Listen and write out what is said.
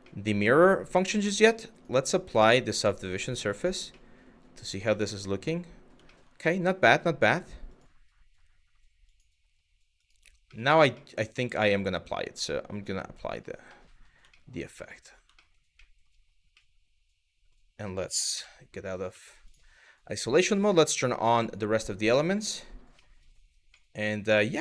the mirror function just yet. Let's apply the subdivision surface to see how this is looking. Okay, not bad, not bad. Now I think I am gonna apply it, so I'm gonna apply the effect. And let's get out of isolation mode. Let's turn on the rest of the elements. And yeah,